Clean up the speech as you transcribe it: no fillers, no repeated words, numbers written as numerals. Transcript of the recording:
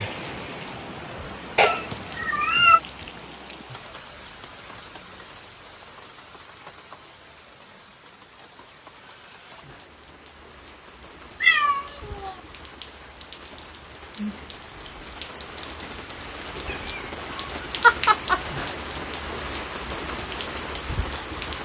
(no speech)